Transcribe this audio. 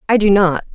I do not.